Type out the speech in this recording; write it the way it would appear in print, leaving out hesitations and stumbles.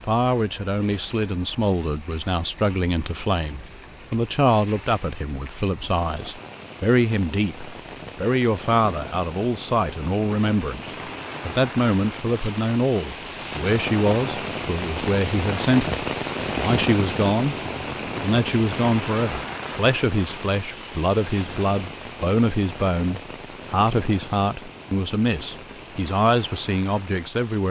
Fire, which had only slid and smouldered, was now struggling into flame, and the child looked up at him with Philip's eyes. "Bury him deep. Bury your father out of all sight and all remembrance." At that moment Philip had known all: where she was, for it was where he had sent her; why she was gone, and that she was gone for ever. Flesh of his flesh, blood of his blood, bone of his bone, heart of his heart, was amiss. His eyes were seeing objects everywhere